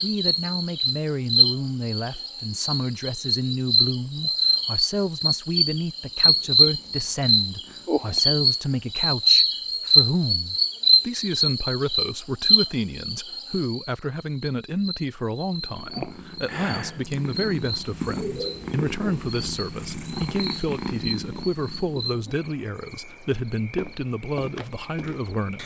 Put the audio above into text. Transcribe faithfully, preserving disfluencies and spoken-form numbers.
We that now make merry in the room they left, in summer dresses in new bloom, ourselves must we beneath the couch of earth descend, ourselves to make a couch for whom? Theseus and Pirithous were two Athenians who, after having been at enmity for a long time, at last became the very best of friends. In return for this service he gave Philoctetes a quiver full of those deadly arrows that had been dipped in the blood of the Hydra of Lerna.